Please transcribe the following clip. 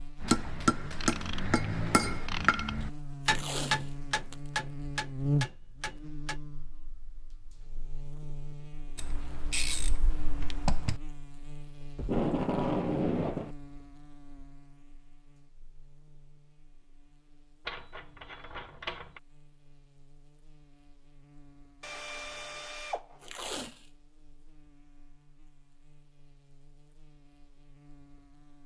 (no speech)